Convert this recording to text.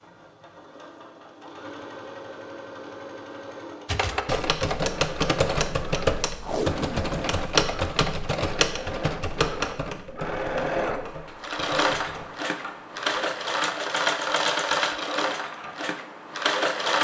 (no speech)